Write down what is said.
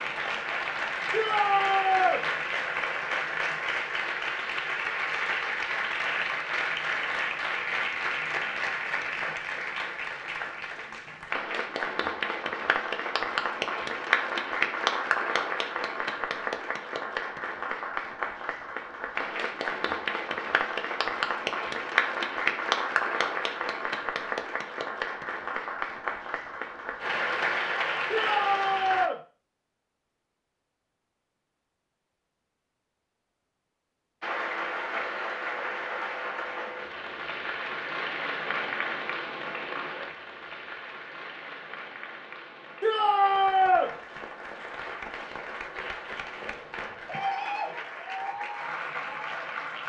(no speech)